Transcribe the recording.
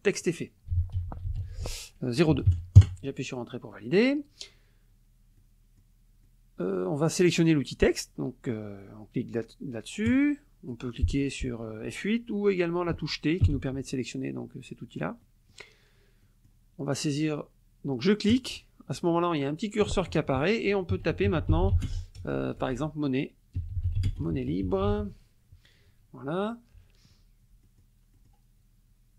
Texte est fait. 02. J'appuie sur Entrée pour valider. On va sélectionner l'outil texte, donc on clique là-dessus. On peut cliquer sur F8 ou également la touche T qui nous permet de sélectionner donc cet outil-là. On va saisir, donc je clique, à ce moment-là il y a un petit curseur qui apparaît et on peut taper maintenant par exemple monnaie libre, voilà.